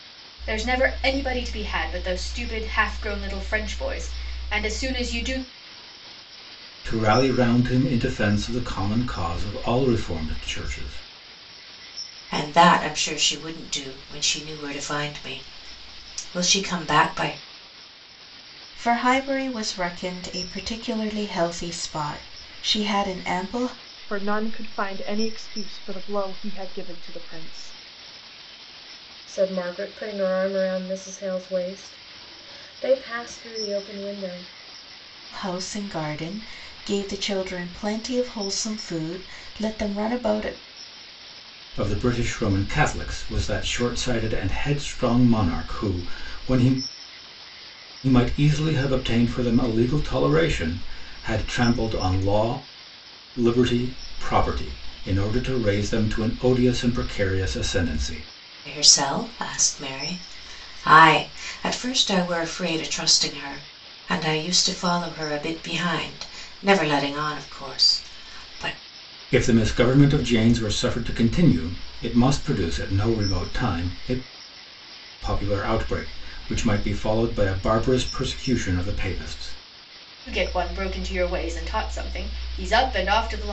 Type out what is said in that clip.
There's never anybody to be had but those stupid, half-grown little French boys, and as soon as you do to rally round him in defence of the common cause of all Reformed churches. And that I'm sure she wouldn't do when she knew where to find me. Will she come back by... For Highbury was reckoned a particularly healthy spot. She had an ample... For none could find any excuse for the blow he had given to the prince, said Margaret, putting her arm around Mrs. Hale's waist. They passed through the open window. House and garden, gave the children plenty of wholesome food, let them run about it. Of the British Roman Catholics was that short-sighted and headstrong monarch who, when he might easily have obtained for them a legal toleration, had trampled on law, liberty, property, in order to raise them to an odious and precarious ascendancy. Yourself? Asked Mary. Aye, at first I were afraid of trusting her, and I used to follow her a bit behind, never letting on, of course. But if the misgovernment of Jane's were suffered to continue, it must produce at no remote time a popular outbreak, which might be followed by a barbarous persecution of the Papists. You get one broke into your ways and taught something, he's up and off to the